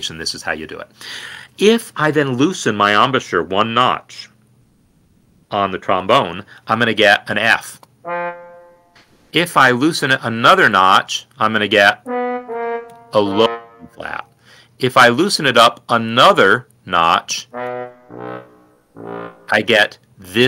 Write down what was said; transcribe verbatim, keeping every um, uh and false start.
and this is how you do it. If I then loosen my embouchure one notch on the trombone, I'm going to get an F. If I loosen it another notch, I'm going to get a low flat. If I loosen it up another notch, I get this.